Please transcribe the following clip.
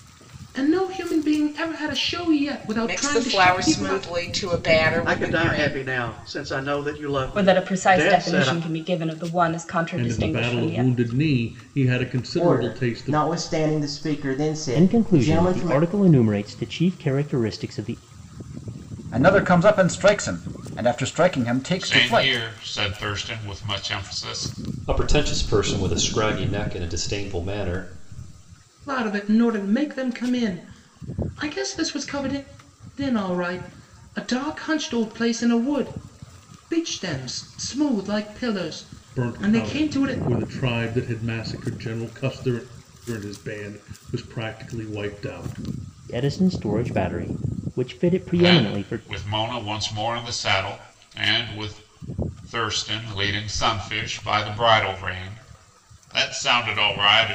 And no human being ever had a show yet without trying to mix the flour smoothly to a batter. I can die happy now, since I know that you love me. Or that a precise definition can be given of the one as contradistinguished from the other. And in the Battle of Wounded Knee, he had a considerable taste of... Notwithstanding, the speaker then said... In conclusion, the article enumerates the chief characteristics of the... Another comes up and strikes him, and after striking him, takes to flight. Same here, said Thurston with much emphasis. A pretentious person with a scraggy neck and a disdainful manner... out of it in order to make them come in. I guess this was covered in all right. A dark, hunched old place in a wood. Beech stems, smooth like pillars. And they came to it where the tribe that had massacred General Custer and his band was practically wiped out. Edison storage battery, which fitted preeminently for... With Mona once more in the saddle, and with Thurston leading Sunfish by the bridle rein. That sounded all right.